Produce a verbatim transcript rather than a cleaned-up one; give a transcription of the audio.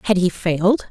Had he failed?